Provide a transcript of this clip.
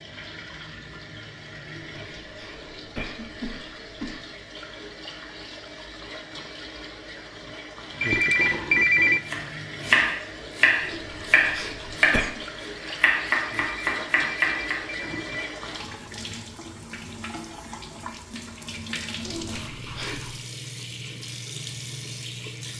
(no speech)